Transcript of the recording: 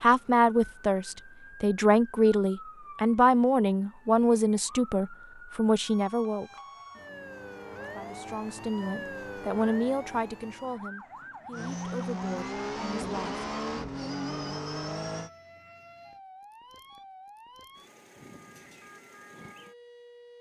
Half mad with thirst, they drank greedily, and by morning one was in a stupor from which he never woke. By the strong stimulant, that when Emil tried to control him, he leaped overboard and was lost.